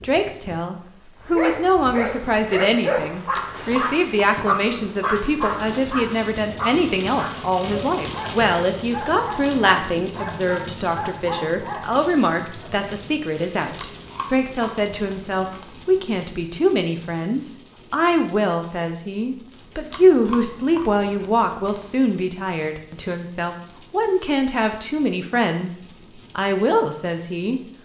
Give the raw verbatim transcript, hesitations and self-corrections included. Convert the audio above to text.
Drakestail, who was no longer surprised at anything, received the acclamations of the people as if he had never done anything else all his life. Well, if you've got through laughing, observed Doctor Fisher, I'll remark that the secret is out. Drakestail said to himself, we can't be too many friends. I will, says he, but you who sleep while you walk will soon be tired. To himself, one can't have too many friends. I will, says he,